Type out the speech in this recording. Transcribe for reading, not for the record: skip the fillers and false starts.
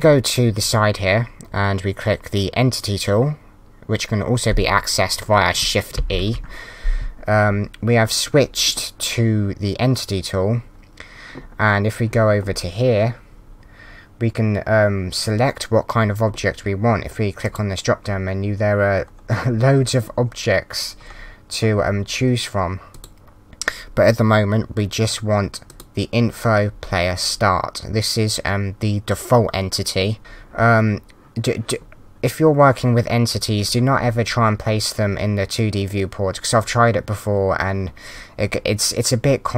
go to the side here and we click the Entity tool, which can also be accessed via Shift-E. We have switched to the Entity tool, and if we go over to here, we can select what kind of object we want. If we click on this drop down menu, there are loads of objects to choose from, but at the moment we just want the info player start. This is the default entity. If you're working with entities, do not ever try and place them in the 2D viewport, because I've tried it before and it's a bit